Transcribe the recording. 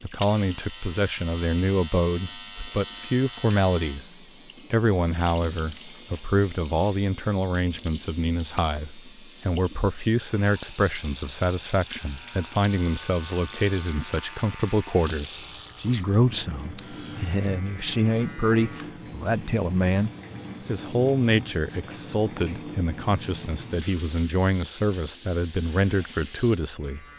The colony took possession of their new abode with but few formalities. Everyone, however, approved of all the internal arrangements of Nina's hive, and were profuse in their expressions of satisfaction at finding themselves located in such comfortable quarters. She's growed some, and if she ain't pretty, well, I'd tell a man. His whole nature exulted in the consciousness that he was enjoying a service that had been rendered gratuitously,